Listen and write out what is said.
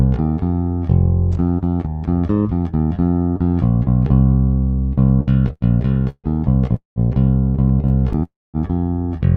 (no speech)